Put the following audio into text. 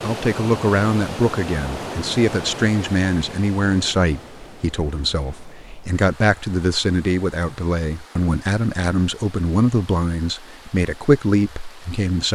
"I'll take a look around that brook again and see if that strange man is anywhere in sight," he told himself, and got back to the vicinity without delay. And when Adam Adams opened one of the blinds, made a quick leap, and came